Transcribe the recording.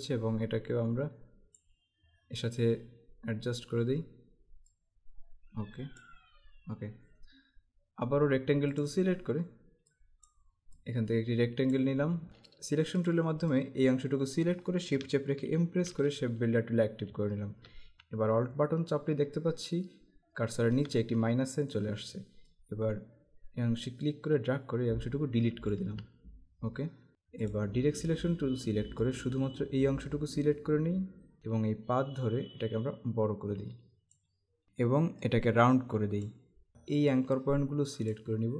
এবং এটাকেও আমরা এর সাথে অ্যাডজাস্ট করে দিই। ওকে ওকে, আবারও রেক্ট্যাঙ্গেল টুল সিলেক্ট করে এখান থেকে একটি রেক্ট্যাঙ্গেল নিলাম। সিলেকশন টুলের মাধ্যমে এই অংশটুকু সিলেক্ট করে শিফট চেপ রেখে প্রেস করে শেপ বিল্ডার টুল অ্যাক্টিভ করে নিলাম। এবার অল্ট বাটন চাপলে দেখতে পাচ্ছি কার্সারের নিচে একটি মাইনাস সাইন চলে আসছে। এবার এই অংশে ক্লিক করে ড্র্যাগ করে এই অংশটুকু ডিলিট করে দিলাম। ওকে, এবার ডিরেক্ট সিলেকশন টুল সিলেক্ট করে শুধুমাত্র এই অংশটুকু সিলেক্ট করে নিই এবং এই পাথ ধরে এটাকে আমরা বড় করে দিই এবং এটাকে রাউন্ড করে দিই। এই অ্যাঙ্কর পয়েন্টগুলো সিলেক্ট করে নিব